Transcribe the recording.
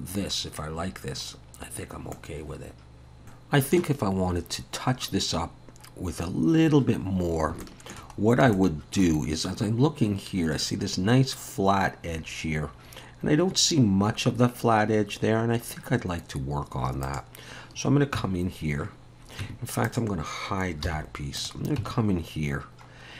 this, if I like this, I think I'm okay with it. I think if I wanted to touch this up with a little bit more, what I would do is, as I'm looking here, I see this nice flat edge here, and I don't see much of the flat edge there, and I think I'd like to work on that. So I'm going to come in here. In fact, I'm going to hide that piece. I'm going to come in here,